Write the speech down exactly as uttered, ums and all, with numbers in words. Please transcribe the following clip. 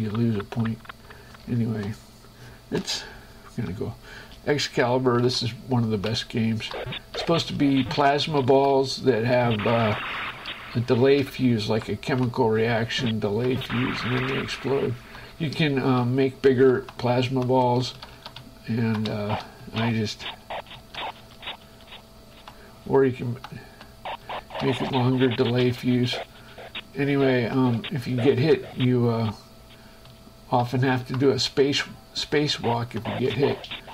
You lose a point. Anyway, it's gonna go. Excalibur, this is one of the best games. It's supposed to be plasma balls that have uh, a delay fuse, like a chemical reaction delay fuse, and then they explode. You can um, make bigger plasma balls, and uh, I just, or you can make it longer delay fuse. Anyway, um, if you get hit, you uh, often have to do a space spacewalk if you get hit.